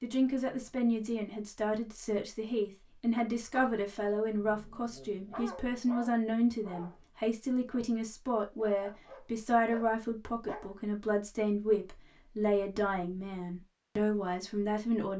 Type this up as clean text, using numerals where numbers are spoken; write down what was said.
The drinkers at the Spaniards' Inn had started to search the heath, and had discovered a fellow in rough costume, whose person was unknown to them, hastily quitting a spot where, beside a rifled pocket book and a blood stained whip, lay a dying man, nowise from that of an ordinary